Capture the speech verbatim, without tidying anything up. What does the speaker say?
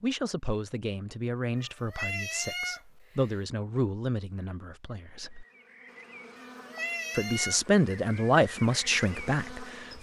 We shall suppose the game to be arranged for a party of six, though there is no rule limiting the number of players. For it be suspended, and life must shrink back,